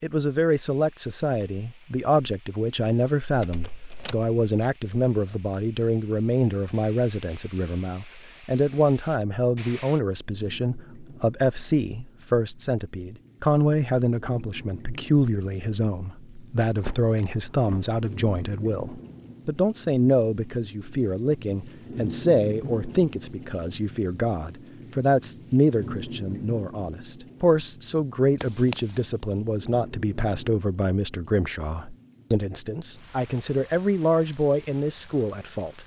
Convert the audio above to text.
It was a very select society, the object of which I never fathomed, though I was an active member of the body during the remainder of my residence at Rivermouth, and at one time held the onerous position of FC, First Centipede. Conway had an accomplishment peculiarly his own, that of throwing his thumbs out of joint at will. But don't say no because you fear a licking, and say or think it's because you fear God, for that's neither Christian nor honest. Of course, so great a breach of discipline was not to be passed over by Mr. Grimshaw. In instance, I consider every large boy in this school at fault,